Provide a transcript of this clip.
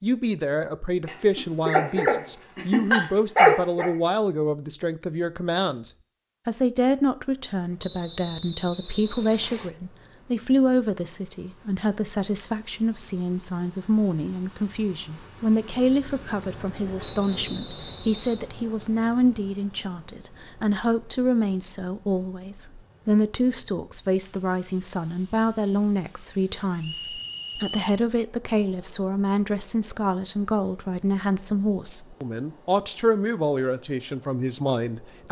You be there, a prey to fish and wild beasts, you who boasted but a little while ago of the strength of your command. As they dared not return to Baghdad and tell the people their chagrin, they flew over the city and had the satisfaction of seeing signs of mourning and confusion. When the Caliph recovered from his astonishment, he said that he was now indeed enchanted, and hoped to remain so always. Then the 2 storks faced the rising sun and bowed their long necks 3 times. At the head of it the Caliph saw a man dressed in scarlet and gold riding a handsome horse. Ought to remove all irritation from his mind,